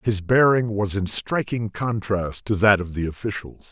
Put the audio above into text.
His bearing was in striking contrast to that of the officials.